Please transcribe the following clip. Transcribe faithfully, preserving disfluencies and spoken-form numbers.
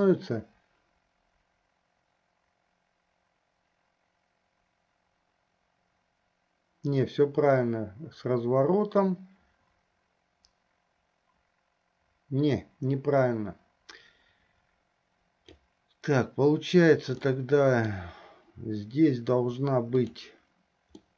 становится. Не, все правильно. С разворотом. Не, неправильно. Так, получается тогда здесь должна быть